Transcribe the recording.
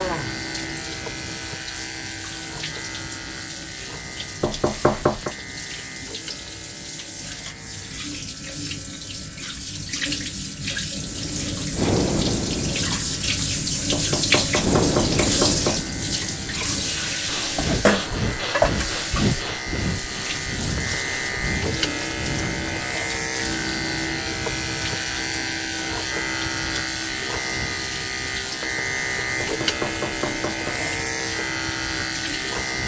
(no speech)